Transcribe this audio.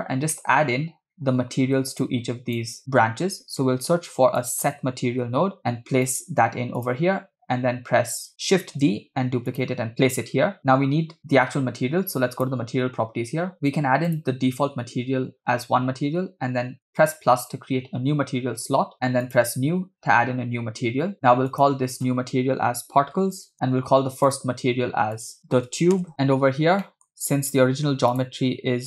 and just add in the materials to each of these branches. So we'll search for a set material node and place that in over here, and then press Shift D and duplicate it and place it here. Now we need the actual material. So let's go to the material properties here. We can add in the default material as one material and then press plus to create a new material slot, and then press new to add in a new material. Now we'll call this new material as particles, and we'll call the first material as the tube. And over here, since the original geometry is